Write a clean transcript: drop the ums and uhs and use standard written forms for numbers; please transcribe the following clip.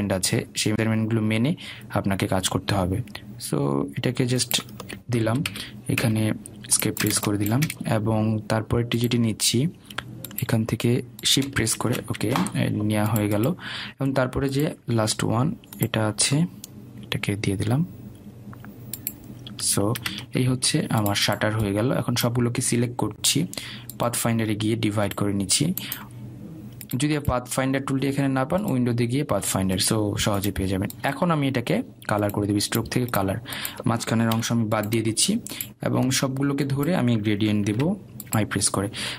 আছে সেই মেজারমেন্টগুলো মেনে আপনাকে কাজ করতে হবে। সো এটাকে জাস্ট দিলাম, এখানে এস্কেপ প্রেস করে দিলাম এবং তারপরে যেটি নিচ্ছি এখান থেকে শিফট প্রেস করে ওকে নেওয়া হয়ে গেল এবং তারপরে যে লাস্ট ওয়ান এটা আছে এটাকে দিয়ে দিলাম। সো এই হচ্ছে আমার শাটার হয়ে গেল। এখন সবগুলোকে সিলেক্ট করছি, পাথফাইন্ডারে গিয়ে ডিভাইড করে নিচ্ছি। যদি পাথফাইন্ডার টুলটি এখানে না পান উইন্ডোতে গিয়ে পাথফাইন্ডার, সো সহজে পেয়ে যাবেন। এখন আমি এটাকে কালার করে দেব, স্ট্রোক থেকে কালার, মাঝখানের অংশ আমি বাদ দিয়ে দিচ্ছি এবং সবগুলোকে ধরে আমি গ্রেডিয়েন্ট দেব আই প্রেস করে।